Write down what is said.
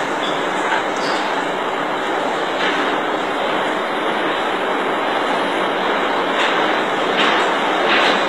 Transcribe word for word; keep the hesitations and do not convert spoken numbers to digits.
(no speech)